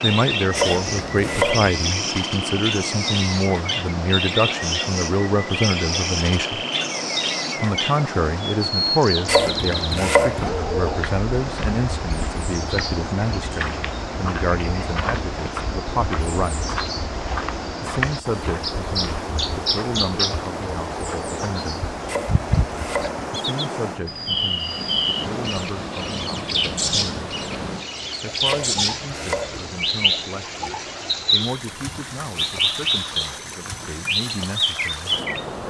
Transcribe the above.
They might therefore, with great propriety, be considered as something more than mere deductions from the real representatives of the nation. On the contrary, it is notorious that they are more frequently the representatives and instruments of the executive magistrate than the guardians and advocates of the popular rights. The same subject continues the total number of the House of Representatives. The same subject continues the total number of the House of Representatives. As far as it may consist of internal selection, a more diffusive knowledge of the circumstances of the state may be necessary.